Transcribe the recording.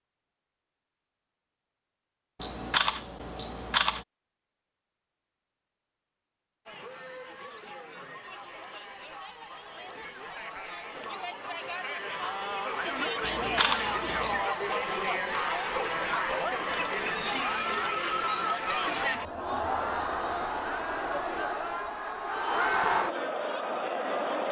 (no speech)